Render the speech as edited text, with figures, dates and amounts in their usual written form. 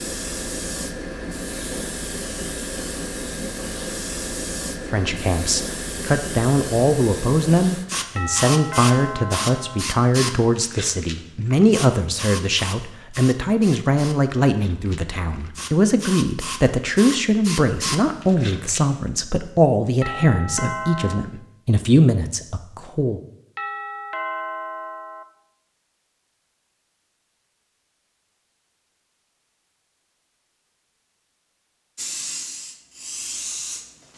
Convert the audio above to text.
French camps cut down all who opposed them, and setting fire to the huts retired towards the city. Many others heard the shout, and the tidings ran like lightning through the town. It was agreed that the truce should embrace not only the sovereigns, but all the adherents of each of them. In a few minutes, a cold